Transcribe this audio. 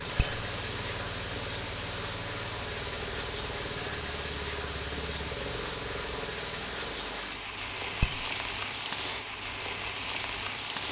(no speech)